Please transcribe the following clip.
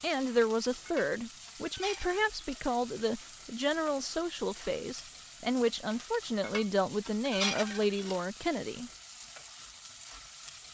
And there was a third, which may perhaps be called the general social phase, and which unfortunately dealt with the name of Lady Laura Kennedy.